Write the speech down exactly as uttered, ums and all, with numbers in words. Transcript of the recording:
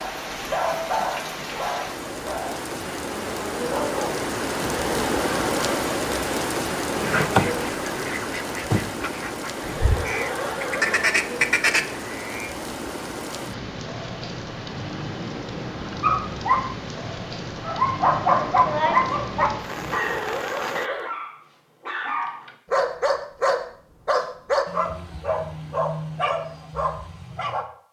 (no speech)